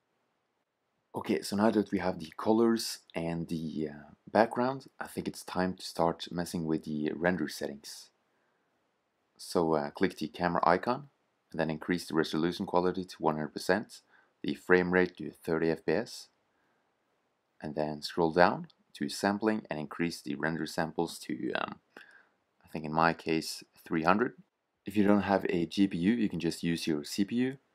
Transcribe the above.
Okay, so now that we have the colors and the background, I think it's time to start messing with the render settings. So click the camera icon and then increase the resolution quality to 100%, the frame rate to 30 FPS, and then scroll down to sampling and increase the render samples to, I think in my case, 300. If you don't have a GPU, you can just use your CPU.